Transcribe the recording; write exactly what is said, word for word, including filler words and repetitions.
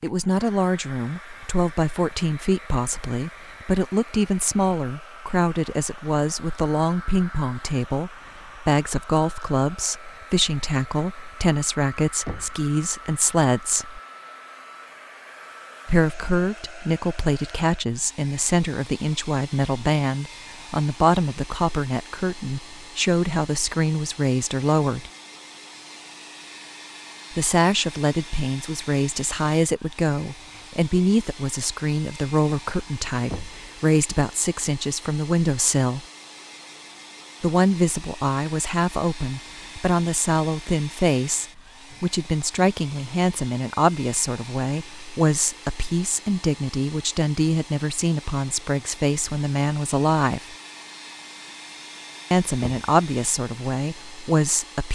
It was not a large room, twelve by fourteen feet possibly, but it looked even smaller, crowded as it was with the long ping-pong table, bags of golf clubs, fishing tackle, tennis rackets, skis, and sleds. A pair of curved, nickel-plated catches in the center of the inch-wide metal band on the bottom of the copper net curtain showed how the screen was raised or lowered. The sash of leaded panes was raised as high as it would go, and beneath it was a screen of the roller curtain type, raised about six inches from the windowsill. The one visible eye was half open, but on the sallow, thin face, which had been strikingly handsome in an obvious sort of way, was a peace and dignity which Dundee had never seen upon Sprague's face when the man was alive. Handsome in an obvious sort of way was a